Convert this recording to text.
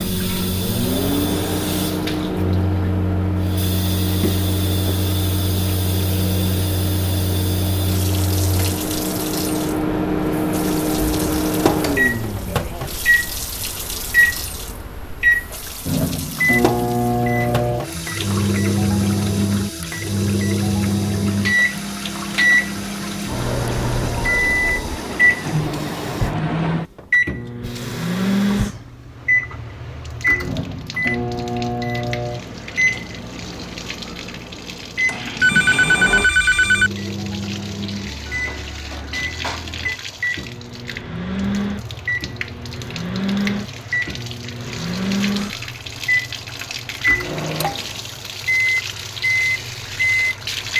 (no speech)